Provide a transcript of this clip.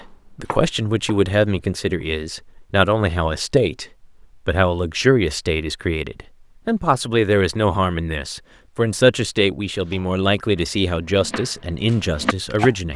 The question which you would have me consider is, not only how a state, but how a luxurious state is created. And possibly there is no harm in this, for in such a state we shall be more likely to see how justice and injustice originate.